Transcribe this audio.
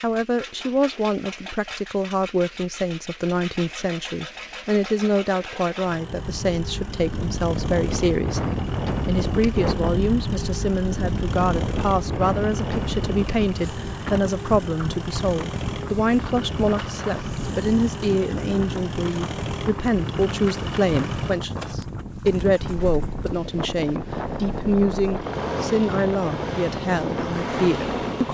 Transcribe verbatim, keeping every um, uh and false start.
However, she was one of the practical, hard-working saints of the nineteenth century, and it is no doubt quite right that the saints should take themselves very seriously. In his previous volumes, Mister Symonds had regarded the past rather as a picture to be painted than as a problem to be solved. The wine-flushed monarch slept, but in his ear an angel breathed, "Repent, or choose the flame, quenchless." In dread he woke, but not in shame, deep musing, "Sin I love, yet hell I fear."